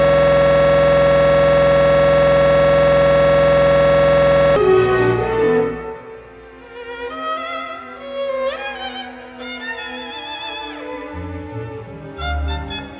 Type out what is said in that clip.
(no speech)